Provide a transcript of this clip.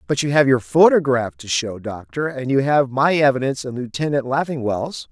But you have your photograph to show, doctor, and you have my evidence and Lieutenant Laughingwell's.